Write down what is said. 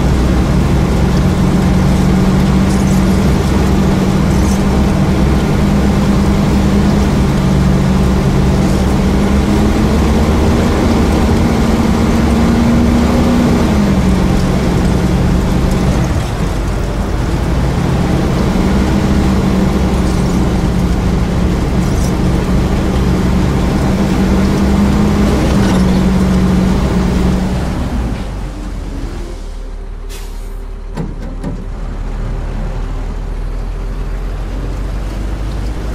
(no speech)